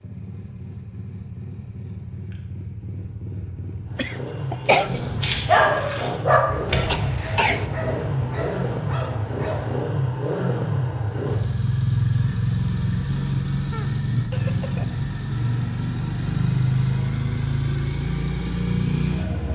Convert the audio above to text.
(no speech)